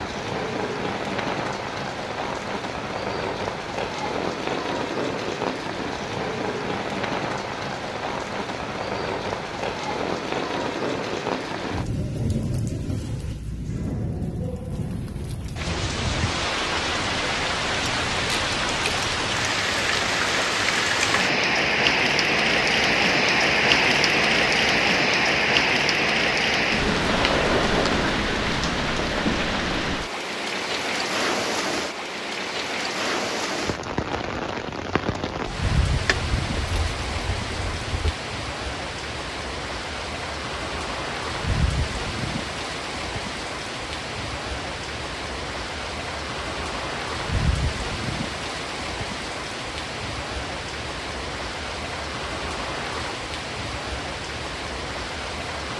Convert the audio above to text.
(no speech)